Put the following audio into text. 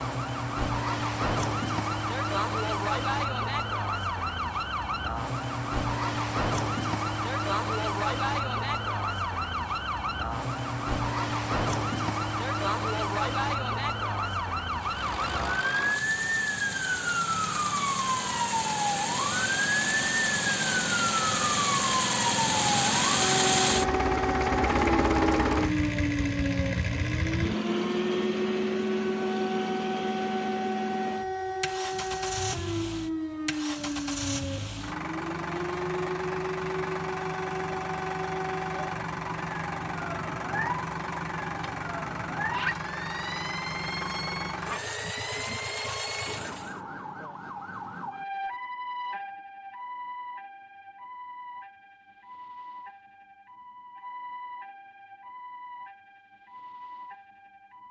There's a pool right by you on that car. There's a pool right by you on that car. There's a pool right by you on that car.